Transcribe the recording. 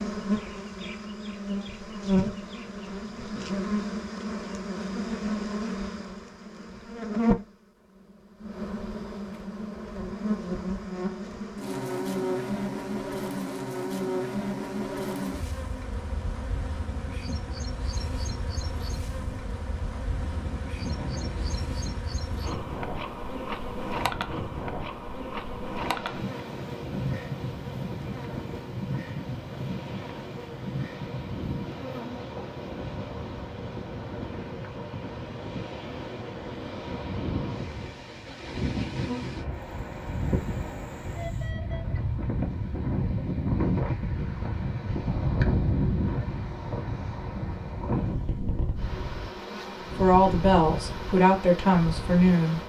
For all the bells put out their tongues for noon.